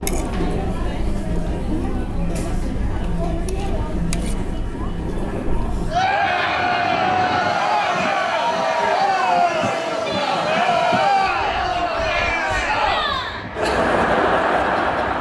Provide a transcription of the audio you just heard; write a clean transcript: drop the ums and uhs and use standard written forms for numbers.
(no speech)